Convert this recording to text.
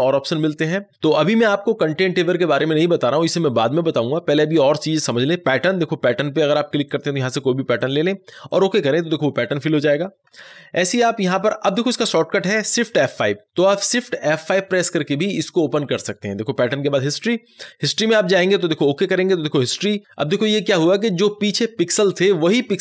और ऑप्शन मिलते हैं। तो अभी मैं आपको कंटेंट टेबल के बारे में नहीं बता रहा हूं, इसे मैं बाद में बताऊंगा। पहले अभी और चीज समझ लें। पैटर्न, देखो पैटर्न पे अगर आप क्लिक करते हैं तो यहां से कोई भी पैटर्न ले लें और ओके करें तो देखो पैटर्न फिल हो जाएगा। ऐसे ही आप यहां पर, अब देखो इसका शॉर्टकट है शिफ्ट F5, तो आप शिफ्ट F5 प्रेस करके भी इसको ओपन कर सकते हैं। देखो पैटर्न के बाद हिस्ट्री में आप जाएंगे तो देखो ओके करेंगे तो देखो हिस्ट्री। अब देखो ये क्या हुआ कि जो पीछे पिक्सल थे वही